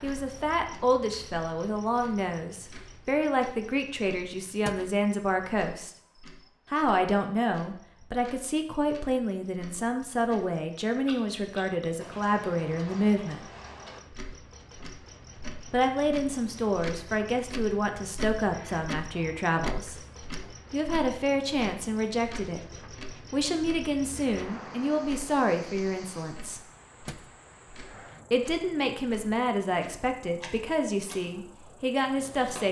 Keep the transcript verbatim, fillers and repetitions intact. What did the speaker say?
He was a fat, oldish fellow with a long nose, very like the Greek traders you see on the Zanzibar coast. How, I don't know, but I could see quite plainly that in some subtle way Germany was regarded as a collaborator in the movement. But I've laid in some stores, for I guessed you would want to stoke up some after your travels. You have had a fair chance and rejected it. We shall meet again soon, and you will be sorry for your insolence. It didn't make him as mad as I expected, because, you see, he got his stuff safe.